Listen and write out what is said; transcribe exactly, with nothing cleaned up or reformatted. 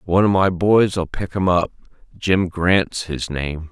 One of my boys will pick him up. Jim Grant's his name.